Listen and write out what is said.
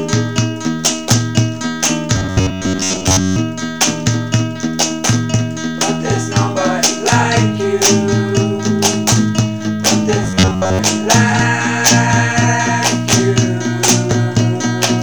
(no speech)